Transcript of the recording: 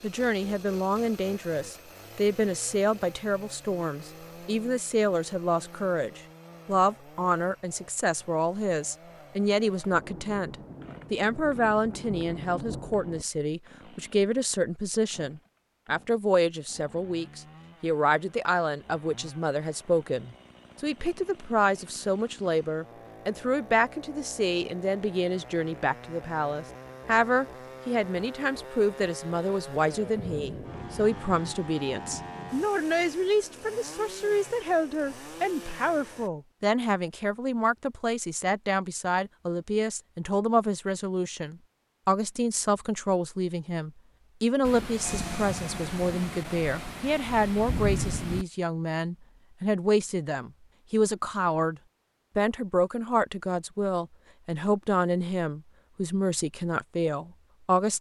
The journey had been long and dangerous. They had been assailed by terrible storms. Even the sailors had lost courage. Love, honor, and success were all his, and yet he was not content. The Emperor Valentinian held his court in the city, which gave it a certain position. After a voyage of several weeks, he arrived at the island of which his mother had spoken. So he picked up the prize of so much labor, and threw it back into the sea, and then began his journey back to the palace. However, he had many times proved that his mother was wiser than he, so he promised obedience. Norna is released from the sorceries that held her, and powerful. Then, having carefully marked the place, he sat down beside Alypius and told him of his resolution. Augustine's self-control was leaving him. Even Alypius's presence was more than he could bear. He had had more graces than these young men, and had wasted them. He was a coward. Bent her broken heart to God's will, and hoped on in him, whose mercy cannot fail. Augustine